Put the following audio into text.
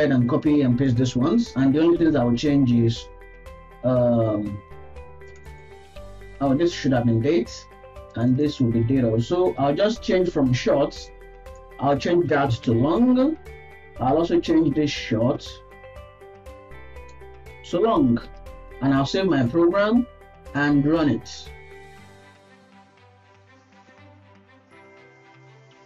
and copy and paste this ones, and the only thing that I will change is this should have been date, and this will be date also. I'll just change from short, I'll change that to long. I'll also change this short to long, and I'll save my program and run it.